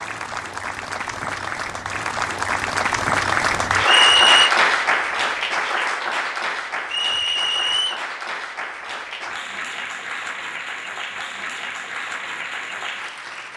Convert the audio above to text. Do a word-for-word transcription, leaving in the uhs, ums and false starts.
(no speech)